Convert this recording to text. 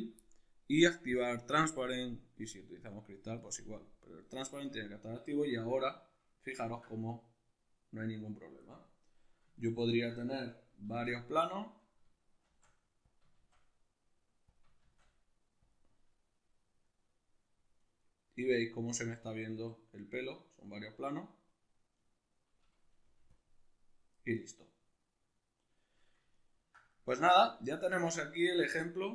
y activar transparent, y si utilizamos cristal pues igual, pero el transparent tiene que estar activo y ahora fijaros cómo no hay ningún problema. Yo podría tener varios planos y veis cómo se me está viendo el pelo, son varios planos y listo. Pues nada, ya tenemos aquí el ejemplo